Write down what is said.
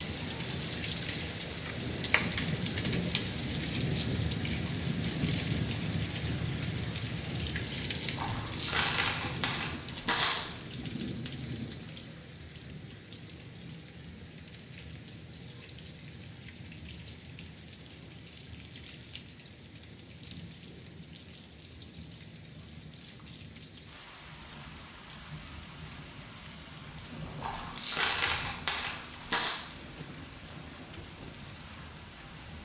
(no speech)